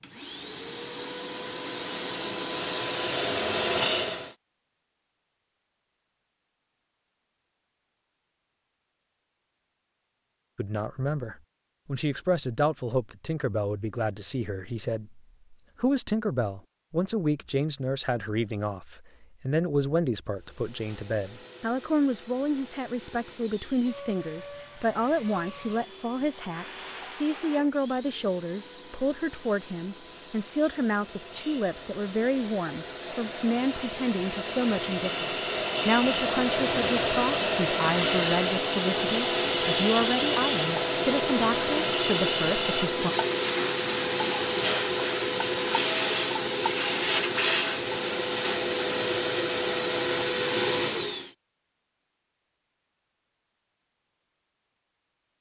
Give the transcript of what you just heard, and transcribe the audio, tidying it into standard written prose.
Could not remember. When she expressed a doubtful hope that Tinker Bell would be glad to see her, he said, "Who is Tinker Bell?" Once a week Jane's nurse had her evening off, and then it was Wendy's part to put Jane to bed. Alicorn was rolling his hat respectfully between his fingers, but all at once he let fall his hat, seized the young girl by the shoulders, pulled her toward him, and sealed her mouth with two lips that were very warm, for a man pretending to so much indifference. "Now, Mr. Cruncher," said Miss Pross, whose eyes were red with felicity, "if you are ready, I am." "Citizen Doctor," said the first of his